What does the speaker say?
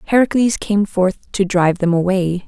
Heracles came forth to drive them away.